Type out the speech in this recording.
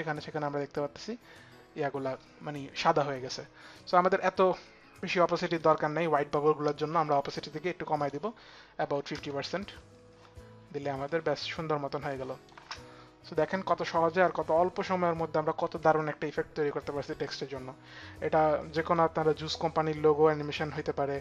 সেখানে আমরা দেখতে পাচ্ছি ইয়াগুলা মানে সাদা হয়ে গেছে। সো আমাদের এত বেশি অপাসিটির দরকার নেই হোয়াইট বাবলগুলোর জন্য, আমরা অপাসিটি থেকে একটু কমাই দিব অ্যাবাউট 50% দিলে আমাদের বেশ সুন্দর মতন হয়ে গেল। সো দেখেন কত সহজে আর কত অল্প সময়ের মধ্যে আমরা কত দারুণ একটা ইফেক্ট তৈরি করতে পারছি টেক্সটের জন্য। এটা যে কোনো আপনারা জুস কোম্পানির লোগো অ্যানিমেশন হইতে পারে,